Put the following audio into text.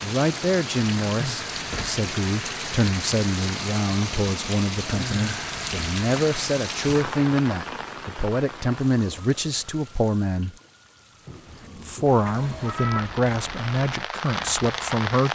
"Right there, Jim Morris," said he, turning suddenly round towards one of the company. "They never said a truer thing than that. The poetic temperament is riches to a poor man." Forearm within my grasp, a magic current swept from her